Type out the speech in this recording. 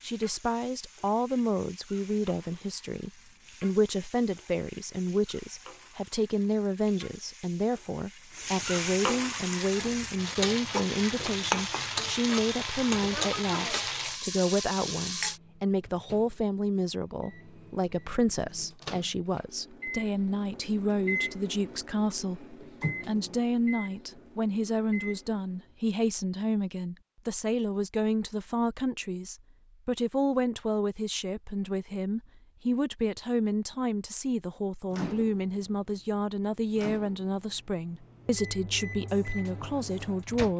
She despised all the modes we read of in history, in which offended fairies and witches have taken their revenges, and therefore, after waiting and waiting in vain for an invitation, she made up her mind at last to go without one, and make the whole family miserable, like a princess as she was. Day and night he rode to the Duke's castle, and day and night, when his errand was done, he hastened home again. The sailor was going to the far countries, but if all went well with his ship and with him, he would be at home in time to see the hawthorn bloom in his mother's yard another year and another spring. Visited should be opening a closet or drawer